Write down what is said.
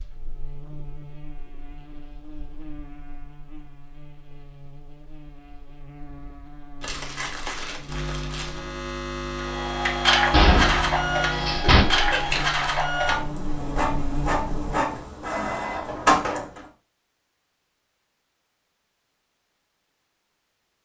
(no speech)